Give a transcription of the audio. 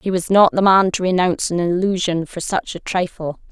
He was not the man to renounce an illusion for such a trifle.